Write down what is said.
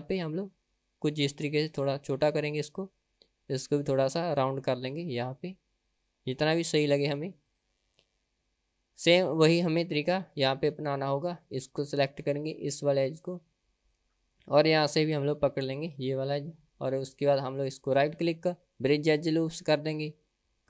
पे हम लोग कुछ इस तरीके से थोड़ा छोटा करेंगे, इसको भी थोड़ा सा राउंड कर लेंगे यहाँ पे, जितना भी सही लगे हमें। सेम वही हमें तरीका यहाँ पे अपनाना होगा। इसको सिलेक्ट करेंगे इस वाले एज को, और यहाँ से भी हम लोग पकड़ लेंगे ये वाला एज, और उसके बाद हम लोग इसको राइट क्लिक का ब्रिज एज लूप्स कर देंगे,